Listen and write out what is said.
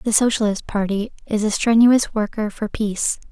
The Socialist Party is a strenuous worker for peace.